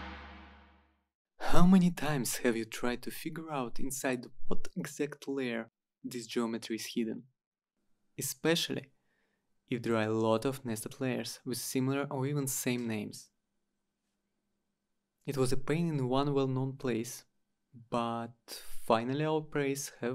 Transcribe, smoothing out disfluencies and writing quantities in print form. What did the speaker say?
How many times have you tried to figure out inside what exact layer this geometry is hidden? Especially if there are a lot of nested layers with similar or even same names. It was a pain in one well-known place, but finally our praise have